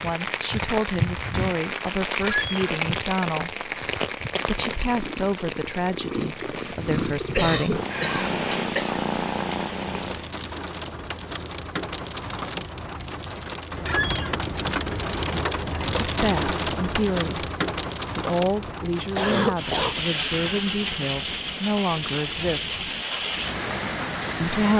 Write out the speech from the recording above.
Once she told him the story of her first meeting with Donald, but she passed over the tragedy of their first parting. She's fast and furious. The old, leisurely habit of observing details no longer exists. And to have